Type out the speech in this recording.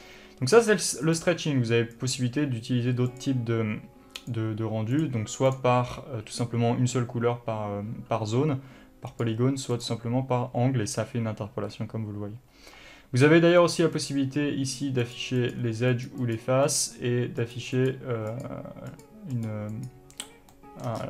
Donc ça c'est le stretching, vous avez possibilité d'utiliser d'autres types de rendus, donc soit par tout simplement une seule couleur par zone, par polygone, soit tout simplement par angle, et ça fait une interpolation comme vous le voyez. Vous avez d'ailleurs aussi la possibilité ici d'afficher les edges ou les faces, et d'afficher